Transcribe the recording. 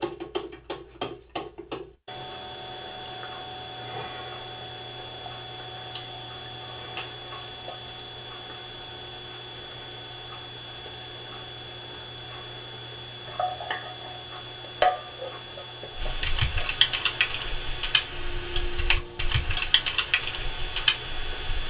(no speech)